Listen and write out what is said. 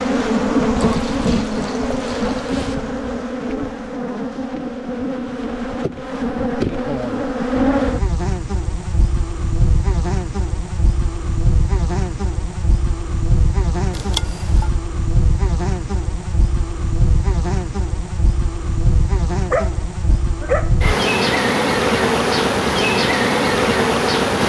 (no speech)